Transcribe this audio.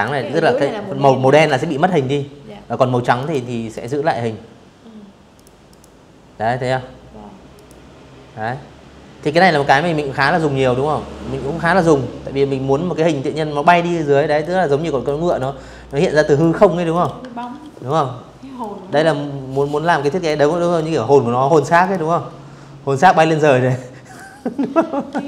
Sáng này tức là cái màu đen là sẽ bị mất hình đi. Còn màu trắng thì sẽ giữ lại hình. Đấy, thấy không? Đấy. Thì cái này là một cái mình khá là dùng nhiều đúng không? Mình cũng khá là dùng, tại vì mình muốn một cái hình tự nhiên nó bay đi dưới đấy, tức là giống như con ngựa nó hiện ra từ hư không ấy đúng không? Đúng không? Đây là muốn làm cái thiết kế đấy đúng không? Như kiểu hồn của nó, hồn xác ấy đúng không? Hồn xác bay lên trời này.